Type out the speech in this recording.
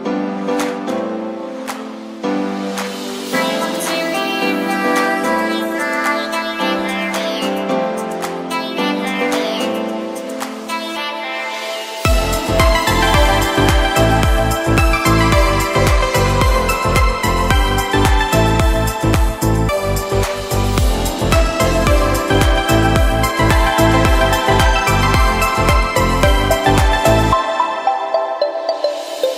(no speech)